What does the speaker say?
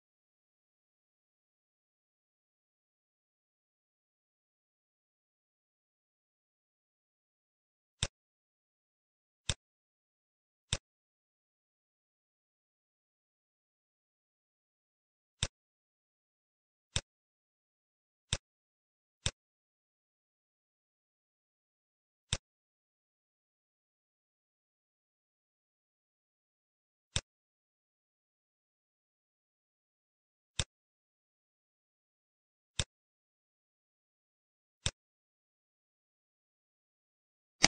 (no speech)